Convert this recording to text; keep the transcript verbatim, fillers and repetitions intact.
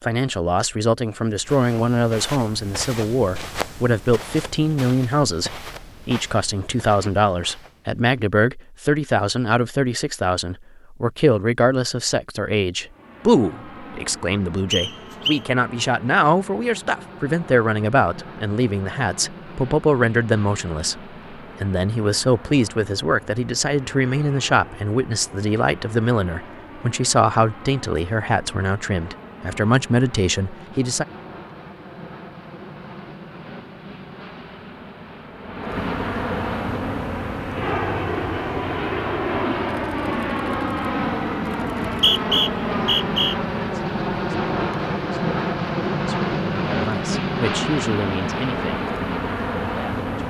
Financial loss resulting from destroying one another's homes in the Civil War would have built fifteen million houses, each costing two thousand dollars. At Magdeburg, thirty thousand out of thirty-six thousand were killed regardless of sex or age. "Boo!" exclaimed the Blue Jay. "We cannot be shot now, for we are stuffed." To prevent their running about and leaving the hats, Popopo rendered them motionless. And then he was so pleased with his work that he decided to remain in the shop and witness the delight of the milliner when she saw how daintily her hats were now trimmed. After much meditation, he decided which usually means anything.